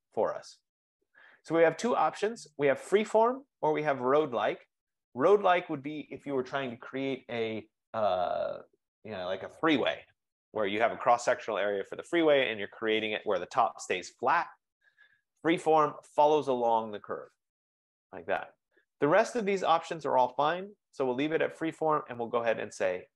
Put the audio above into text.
for us. So we have two options. We have freeform or we have road-like. Road-like would be if you were trying to create a, like a freeway where you have a cross-sectional area for the freeway and you're creating it where the top stays flat. Freeform follows along the curve like that. The rest of these options are all fine. So we'll leave it at freeform and we'll go ahead and say